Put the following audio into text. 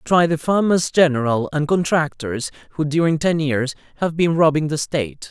Try the famous general and contractors who during 10 years have been robbing the state.